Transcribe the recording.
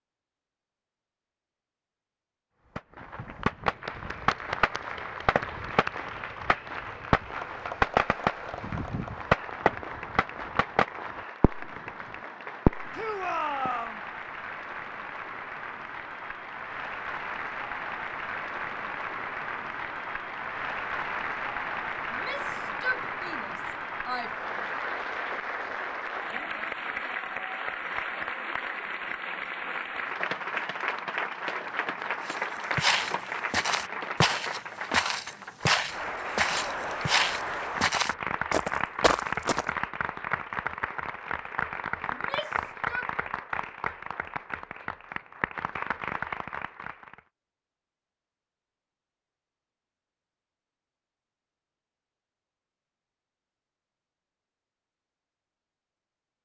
(no speech)